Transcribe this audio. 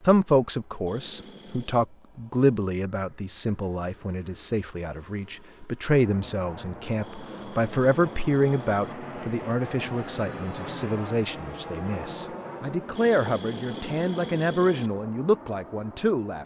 Some folks, of course, who talk glibly about the simple life when it is safely out of reach, betray themselves in camp by forever peering about for the artificial excitements of civilization which they miss. "I declare, Hubbard, you're tanned like an aboriginal, and you look like one, too," laughed